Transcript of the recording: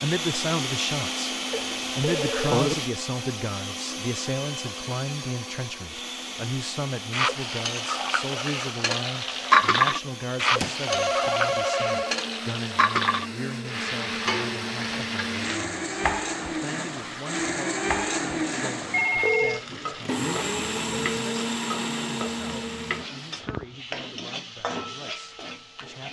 Amid the sound of the shots, amid the cries of the assaulted guards, the assailants had climbed the entrenchment, on whose summit municipal guards, soldiers of the line, and National Guards from several could not be seen, gun in hand, rearing themselves down and half behind their guns. Landed with one